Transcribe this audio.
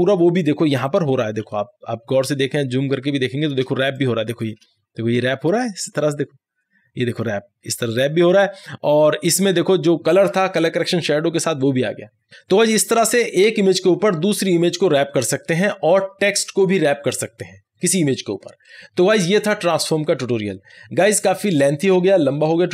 पूरा वो भी देखो यहाँ पर हो रहा है, देखो आप गौर से देखें, जूम करके भी देखेंगे तो देखो रैप भी हो रहा है, देखो ये रैप हो रहा है इस तरह से, ये देखो रैप, इस तरह रैप भी हो रहा है। और इसमें देखो जो कलर था, कलर करेक्शन शेडो के साथ, वो भी आ गया। तो गाइस इस तरह से एक इमेज के ऊपर दूसरी इमेज को रैप कर सकते हैं और टेक्स्ट को भी रैप कर सकते हैं किसी इमेज के ऊपर। तो गाइस ये था ट्रांसफॉर्म का ट्यूटोरियल। गाइस काफी लेंथी हो गया, लंबा हो गया